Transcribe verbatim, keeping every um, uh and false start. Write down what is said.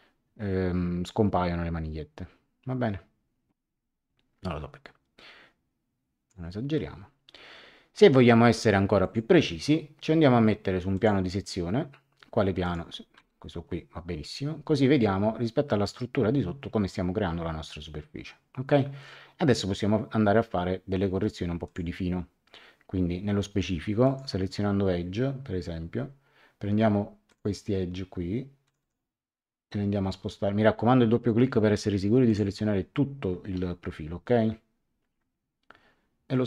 ehm, scompaiono le manigliette. Va bene? Non lo so perché. Non esageriamo. Se vogliamo essere ancora più precisi, ci andiamo a mettere su un piano di sezione. Quale piano? Questo qui va benissimo. Così vediamo rispetto alla struttura di sotto come stiamo creando la nostra superficie. Ok? Adesso possiamo andare a fare delle correzioni un po' più di fino. Quindi nello specifico, selezionando edge, per esempio, prendiamo questi edge qui e li andiamo a spostare. Mi raccomando il doppio clic per essere sicuri di selezionare tutto il profilo, ok?